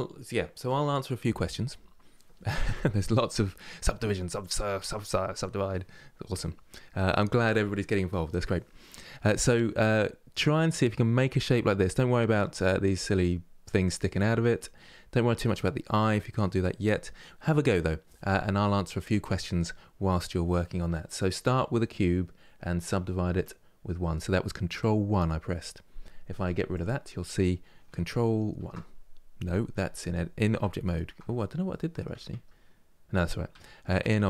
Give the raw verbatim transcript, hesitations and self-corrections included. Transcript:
Yeah, so I'll answer a few questions. There's lots of subdivisions, sub, sub, sub, sub, subdivide. Awesome. Uh, I'm glad everybody's getting involved. That's great. Uh, so uh, try and see if you can make a shape like this. Don't worry about uh, these silly things sticking out of it. Don't worry too much about the eye if you can't do that yet. Have a go though, uh, and I'll answer a few questions whilst you're working on that. So start with a cube and subdivide it with one. So that was control one I pressed. If I get rid of that, you'll see control one. No, that's in in object mode. Oh, I don't know what I did there actually. No, that's all right. Uh, in